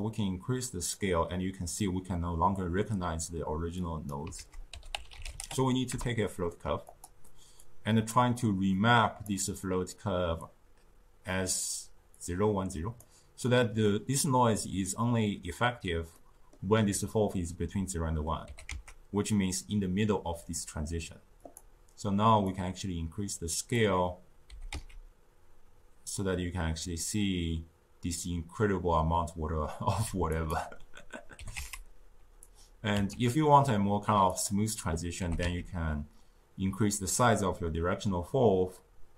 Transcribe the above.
We can increase the scale, and you can see we can no longer recognize the original nodes. So we need to take a float curve and trying to remap this float curve as 0, 1, 0, so that this noise is only effective when this fault is between 0 and 1, which means in the middle of this transition. So now we can actually increase the scale so that you can actually see this incredible amount of whatever. And if you want a more kind of smooth transition, then you can increase the size of your directional fault